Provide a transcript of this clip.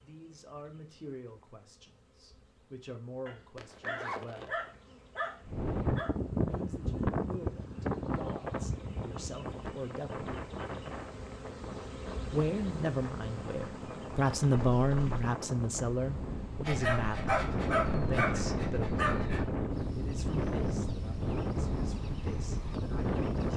These are material questions, which are moral questions as well. Things that you can put to gods, yourself, or devil. Where? Never mind where. Perhaps in the barn, perhaps in the cellar. What does it matter? Thanks, but it is from this that I